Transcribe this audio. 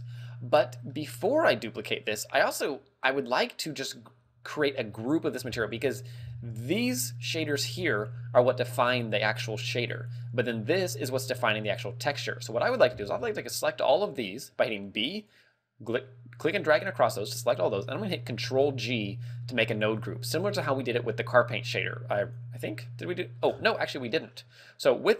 But before I duplicate this, I would like to just create a group of this material, because these shaders here are what define the actual shader, but then this is what's defining the actual texture. So what I would like to do is I'd like to select all of these by hitting B, click and dragging across those to select all those, and I'm going to hit Control G to make a node group, similar to how we did it with the car paint shader. I think, did we do? Oh, no, actually we didn't. So with